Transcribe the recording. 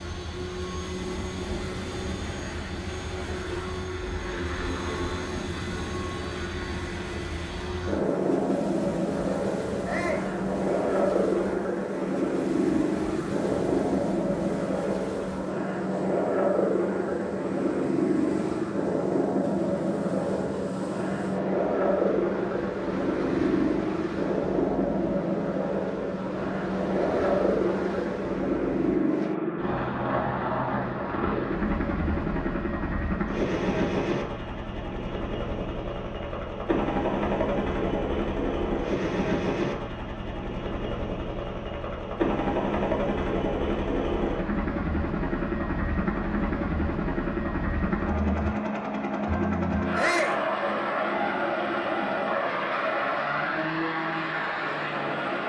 (no speech)